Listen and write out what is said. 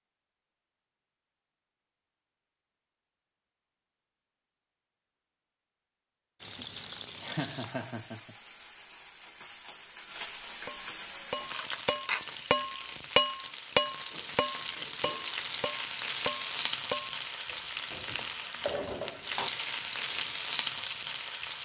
(no speech)